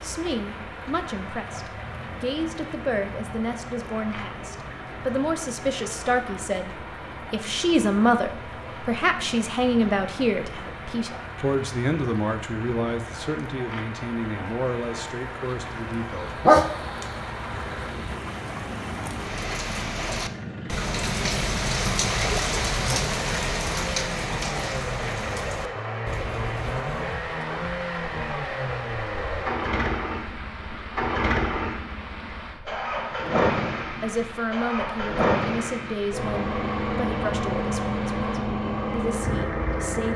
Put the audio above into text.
Smee, much impressed, gazed at the bird as the nest was borne past, but the more suspicious Starkey said, "If she's a mother, perhaps she's hanging about here to help Peter." Towards the end of the march, we realized the certainty of maintaining a more or less straight course to the depot. As if for a moment he recalled innocent days when, but he brushed away his feelings. It is he to say